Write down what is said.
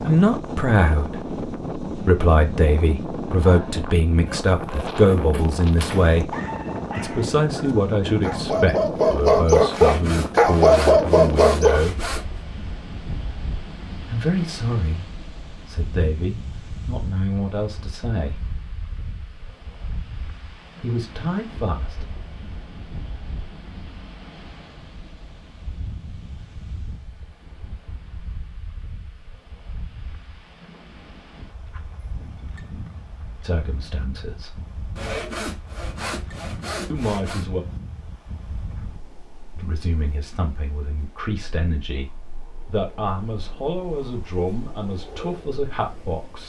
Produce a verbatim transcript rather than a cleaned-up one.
"I'm not proud," replied Davy, provoked at being mixed up with Gobobbles in this way. "It's precisely what I should expect for a person who crawls out of a window." "I'm very sorry," said Davy, not knowing what else to say. He was tied fast. Circumstances. "You might as well," resuming his thumping with increased energy, "that I'm as hollow as a drum and as tough as a hat box.